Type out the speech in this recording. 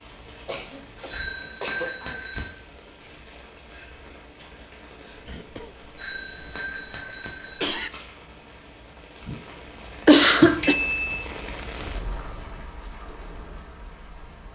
(no speech)